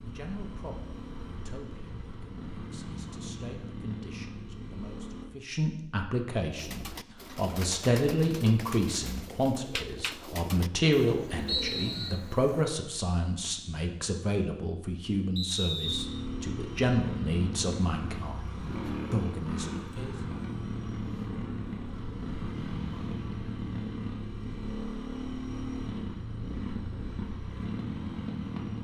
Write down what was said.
The general problem of utopian economics is to state the conditions of the most efficient application of the steadily increasing quantities of material energy the progress of science makes available for human service to the general needs of mankind. The organism